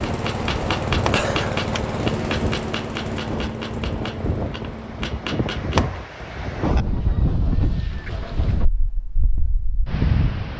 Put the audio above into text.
(no speech)